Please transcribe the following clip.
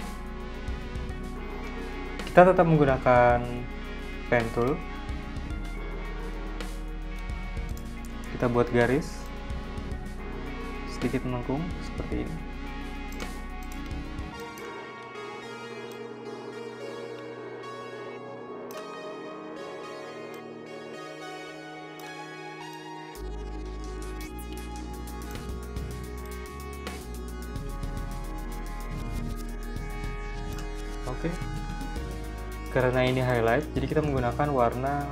Kita tetap menggunakan pen tool. Kita buat garis sedikit melengkung seperti ini. Oke. Karena ini highlight, jadi kita menggunakan warna